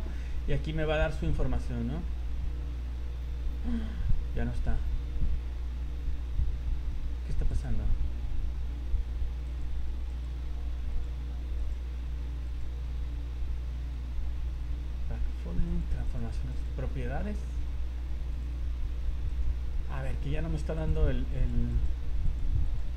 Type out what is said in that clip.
Y aquí me va a dar su información, ¿no? Ya no está. ¿Qué está pasando? Transformaciones, propiedades. A ver, que ya no me está dando el